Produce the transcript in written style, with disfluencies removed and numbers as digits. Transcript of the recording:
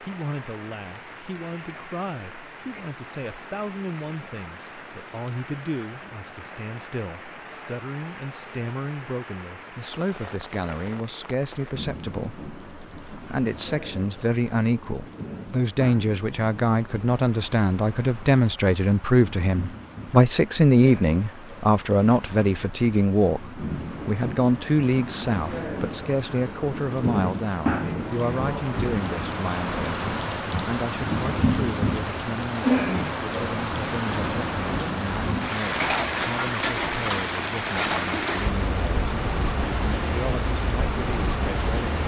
He wanted to laugh, he wanted to cry, he wanted to say 1,001 things, but all he could do was to stand still, stuttering and stammering brokenly. The slope of this gallery was scarcely perceptible, and its sections very unequal. Those dangers which our guide could not understand I could have demonstrated and proved to him. By 6 in the evening, after a not very fatiguing walk, we had gone 2 leagues south, but scarcely a quarter of a mile down. "You are right in doing this, my uncle, and I should quite approve of your determining this business before the matter brings us definitely to an end tomorrow." Mr. Perry was written upon this gloomy day, and the geologist quite released, read all